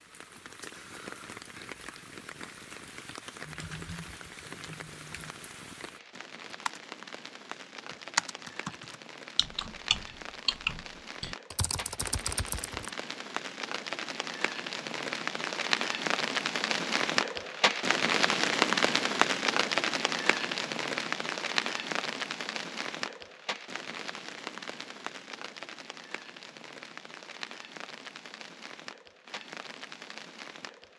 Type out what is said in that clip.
(no speech)